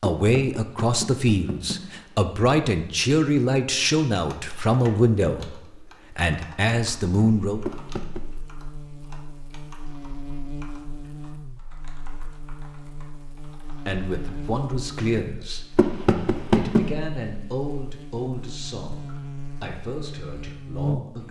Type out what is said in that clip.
Away across the fields, a bright and cheery light shone out from a window, and as the moon rose, and with wondrous clearness, it began an old song I first heard long ago.